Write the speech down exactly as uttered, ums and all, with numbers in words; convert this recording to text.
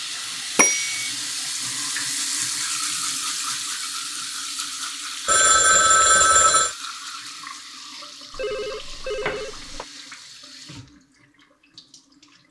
(no speech)